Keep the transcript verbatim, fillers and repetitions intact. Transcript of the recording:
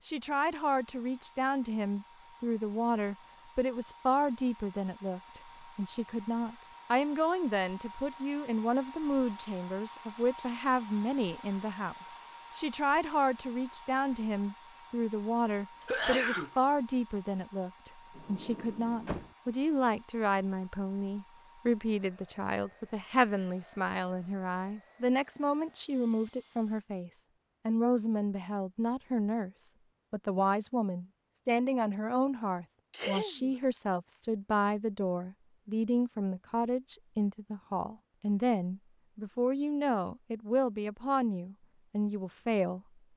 She tried hard to reach down to him through the water, but it was far deeper than it looked, and she could not. "I am going then to put you in one of the mood chambers, of which I have many in the house." She tried hard to reach down to him through the water, but it was far deeper than it looked, and she could not. "Would you like to ride my pony?" repeated the child, with a heavenly smile in her eyes. The next moment she removed it from her face, and Rosamond beheld not her nurse, but the wise woman standing on her own hearth, while she herself stood by the door leading from the cottage into the hall. And then, before you know, it will be upon you, and you will fail